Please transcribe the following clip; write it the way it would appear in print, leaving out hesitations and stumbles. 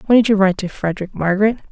When did you write to Frederick, Margaret?